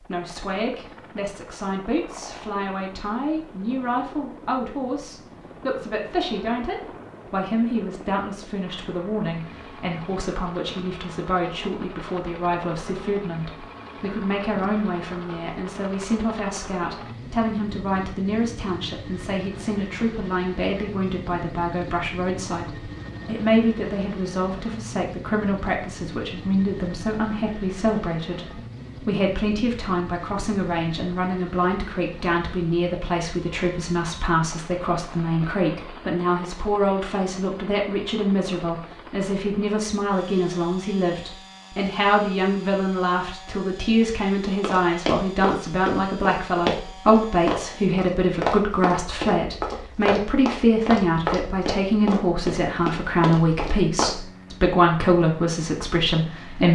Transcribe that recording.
No swag, elastic side boots, flyaway tie, new rifle, old horse. Looks a bit fishy, don't it? By him he was doubtless furnished with a warning, and the horse upon which he left his abode shortly before the arrival of Sir Ferdinand. We could make our own way from there, and so we sent off our scout, telling him to ride to the nearest township and say he'd seen a trooper lying badly wounded by the Bargo Brush roadside. It may be that they had resolved to forsake the criminal practices which had rendered them so unhappily celebrated. We had plenty of time by crossing a range and running a blind creek down to be near the place where the troopers must pass as they crossed the main creek, but now his poor old face looked that wretched and miserable, as if he'd never smile again as long as he lived. And how the young villain laughed till the tears came into his eyes while he danced about like a blackfellow. Old Bates, who had a bit of a good grassed flat, made a pretty fair thing out of it by taking in horses at £0.5 a week apiece. "Big one cooler" was his expression,